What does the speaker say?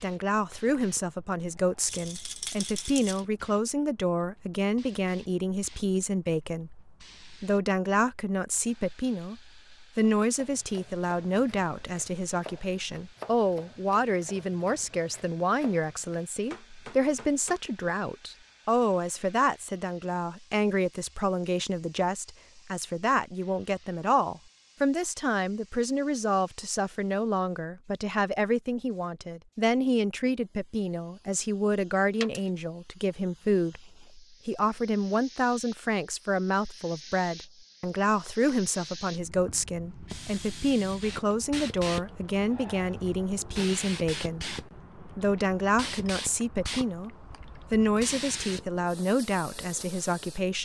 Danglars threw himself upon his goatskin, and Peppino, reclosing the door, again began eating his peas and bacon. Though Danglars could not see Peppino, the noise of his teeth allowed no doubt as to his occupation. "Oh, water is even more scarce than wine, Your Excellency. There has been such a drought." "Oh, as for that," said Danglars, angry at this prolongation of the jest, "as for that, you won't get them at all." From this time, the prisoner resolved to suffer no longer, but to have everything he wanted. Then he entreated Peppino, as he would a guardian angel, to give him food. He offered him 1,000 francs for a mouthful of bread. Danglars threw himself upon his goatskin, and Peppino, reclosing the door, again began eating his peas and bacon. Though Danglars could not see Peppino, the noise of his teeth allowed no doubt as to his occupation.